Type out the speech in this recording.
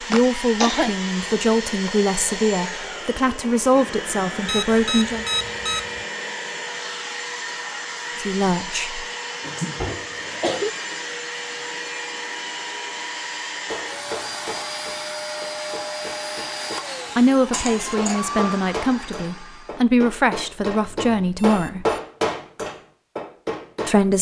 The awful rocking and the jolting grew less severe. The clatter resolved itself into a broken lurch. I know of a place where you may spend the night comfortably and be refreshed for the rough journey tomorrow. Friend